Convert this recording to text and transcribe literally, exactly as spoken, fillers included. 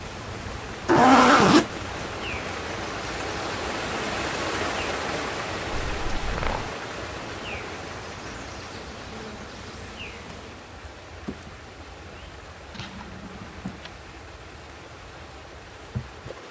(no speech)